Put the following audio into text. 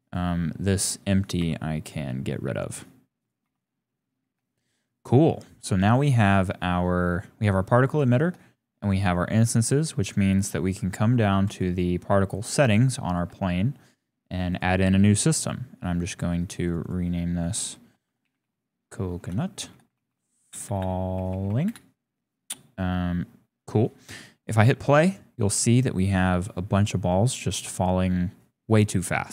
This empty I can get rid of. Cool. So now we have our particle emitter and we have our instances, which means that we can come down to the particle settings on our plane and add in a new system. And I'm just going to rename this coconut falling. Cool. If I hit play, you'll see that we have a bunch of balls just falling way too fast.